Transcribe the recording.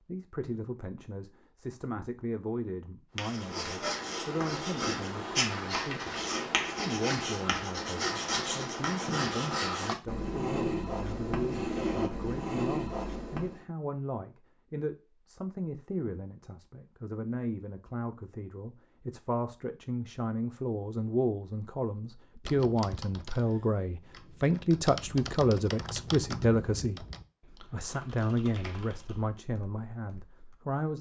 These pretty little pensioners systematically avoided my neighbourhood, for their intentions were kind and simple. Only one flaw in her favour, which had been invented and it done for out of the league, and great melange, and yet how unlike, in that something ethereal in its aspect, as of a nave in a cloud cathedral, its far-stretching shining floors and walls and columns, pure white and pearl grey, faintly touched with colours of exquisite delicacy. I sat down again and rested my chin on my hand, for I was